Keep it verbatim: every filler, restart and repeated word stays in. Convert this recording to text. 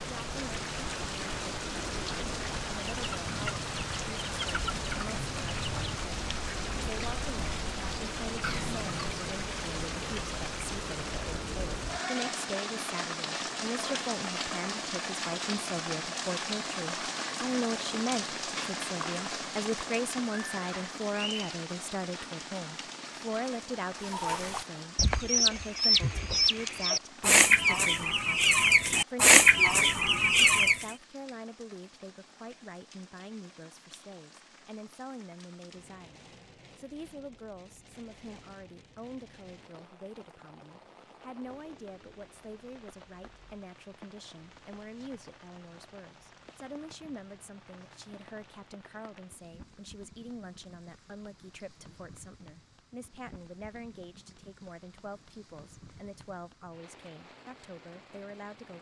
The next day was Saturday, and Mister Fulton had planned to take his wife and Sylvia to Fort Moultrie. I don't know what she meant, said Sylvia, as with Grace on one side and Flora on the other, they started toward home. Flora lifted out the embroidery frame, putting on her thimble to a few exact stitches in the pocket. For instance, South Carolina believed they were quite right in buying Negroes for slaves, and then selling them when they desired. So these little girls, some of whom already owned a colored girl who waited upon them, had no idea but what slavery was a right and natural condition, and were amused at Eleanor's words. Suddenly she remembered something that she had heard Captain Carleton say when she was eating luncheon on that unlucky trip to Fort Sumter. Miss Patton would never engage to take more than twelve pupils, and the twelve always came. In October, they were allowed to go